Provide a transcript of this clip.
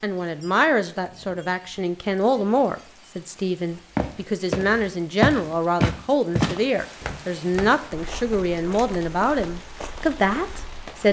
"And one admires that sort of action in Ken all the more," said Stephen, "because his manners in general are rather cold and severe. There's nothing sugary and maudlin about him." "Think of that?"